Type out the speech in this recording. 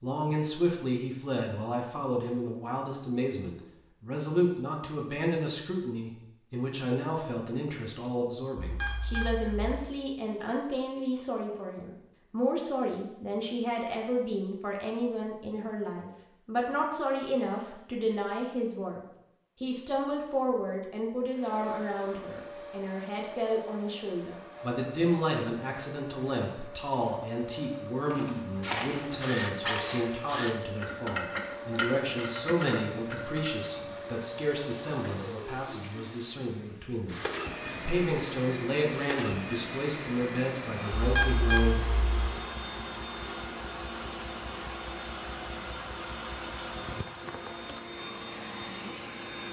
Long and swiftly he fled, while I followed him in the wildest amazement, resolute not to abandon a scrutiny in which I now felt an interest all absorbing. She was immensely and unfeignedly sorry for him, more sorry than she had ever been for anyone in her life, but not sorry enough to deny his worth. He stumbled forward and put his arm around her, and her head fell on his shoulder. By the dim light of an accidental lamp, tall, antique, worm-eaten, wooden tenements were seen tottering to their fall, in directions so many and capricious that scarce the semblance of a passage was discernible between them. Paving stones lay at random, displaced from their beds by heroically growing